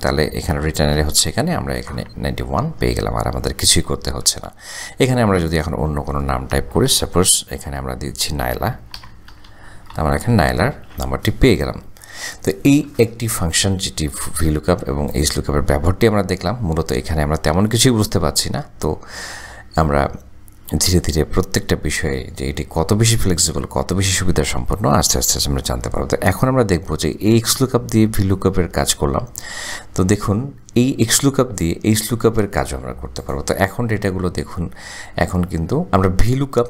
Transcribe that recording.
তাহলে এখানে রিটার্নারে হচ্ছে এখানে আমরা এখানে 91 পেয়ে গেলাম, আর আমাদের কিছুই করতে হচ্ছে না। এখানে আমরা যদি এখন অন্য কোনো নাম টাইপ করি, সাপোজ এখানে আমরা দিচ্ছি নাইলা, আমরা এখানে নাইলার নাম্বারটি পেয়ে গেলাম। তো এই একটি ফাংশন যেটি VLOOKUP এবং HLOOKUPের ব্যবহারটি আমরা দেখলাম। মূলত এখানে আমরা তেমন কিছুই বুঝতে পারছি না, তো আমরা ধীরে ধীরে প্রত্যেকটা বিষয়ে যে এটি কত বেশি ফ্লেক্সিবল, কত বেশি সুবিধা সম্পন্ন আস্তে আস্তে আমরা জানতে পারবো। তো এখন আমরা দেখব যে এই XLOOKUP দিয়ে VLOOKUPের কাজ করলাম। তো দেখুন এই XLOOKUP দিয়ে HLOOKUPের কাজও আমরা করতে পারবো। তো এখন ডেটাগুলো দেখুন, এখন কিন্তু আমরা VLOOKUP